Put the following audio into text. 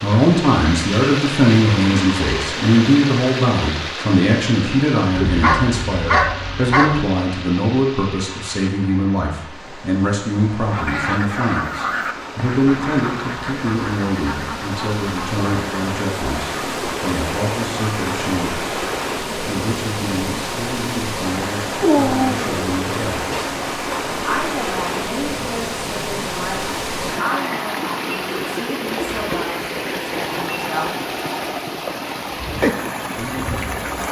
Our own times, the art of defending the limbs and face, and indeed the whole body, from the action of heated iron and intense fire, has been applied to the nobler purpose of saving human life and rescuing property from the flames. It had been intended to keep them in order until the return of Lord Jeffries from the awful circular chamber, in which had been extremely